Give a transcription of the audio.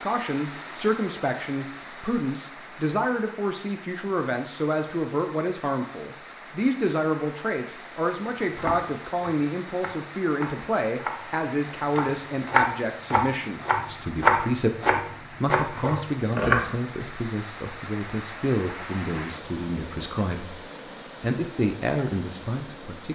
Caution, circumspection, prudence, desire to foresee future events so as to avert what is harmful. These desirable traits are as much a product of calling the impulse of fear into play as is cowardice and abject submission. To give precepts must of course regard themselves as possessed of greater skill than those to whom they prescribe, and if they err in the slightest particular